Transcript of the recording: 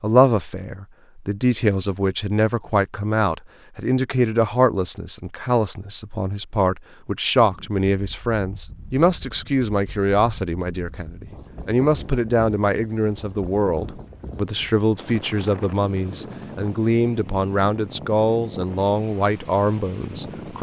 A love affair, the details of which had never quite come out, had indicated a heartlessness and callousness upon his part which shocked many of his friends. You must excuse my curiosity, my dear Kennedy, and you must put it down to my ignorance of the world, but the shriveled features of the mummies, and gleamed upon rounded skulls and long white arm bones,